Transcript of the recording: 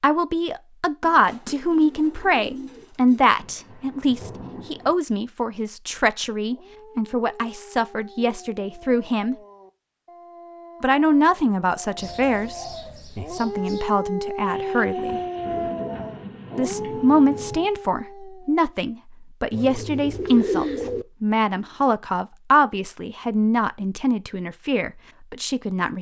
I will be a god to whom he can pray, and that, at least, he owes me for his treachery, and for what I suffered yesterday through him." "But I know nothing about such affairs," something impelled him to add hurriedly. "This moment stand for nothing but yesterday's insult." Madame Holikov obviously had not intended to interfere, but she could not